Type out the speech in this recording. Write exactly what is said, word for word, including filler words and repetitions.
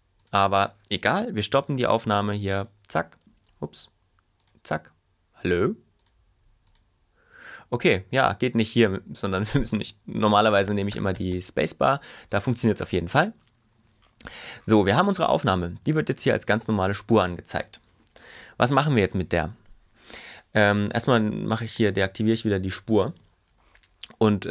Aber egal, wir stoppen die Aufnahme hier. Zack. Ups. Zack. Hallo? Okay, ja, geht nicht hier, sondern wir müssen nicht. Normalerweise nehme ich immer die Spacebar. Da funktioniert es auf jeden Fall. So, wir haben unsere Aufnahme. Die wird jetzt hier als ganz normale Spur angezeigt. Was machen wir jetzt mit der? Ähm, erstmal mache ich hier, deaktiviere ich wieder die Spur. Und